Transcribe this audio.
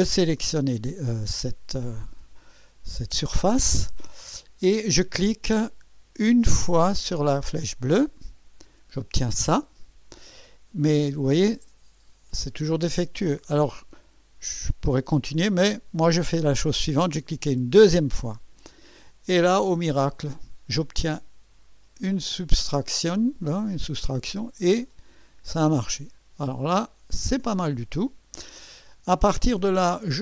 sélectionner cette surface et je clique une fois sur la flèche bleue, j'obtiens ça, mais vous voyez c'est toujours défectueux. Alors je pourrais continuer, mais moi je fais la chose suivante, j'ai cliqué une deuxième fois et là au miracle j'obtiens une soustraction et ça a marché. Alors là c'est pas mal du tout. À partir de là